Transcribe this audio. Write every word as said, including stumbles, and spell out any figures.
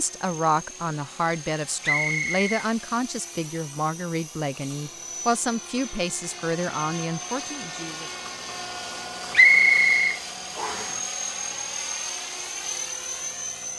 a rock on the hard bed of stone lay the unconscious figure of Marguerite Blakeney, while some few paces further on the unfortunate Jesus.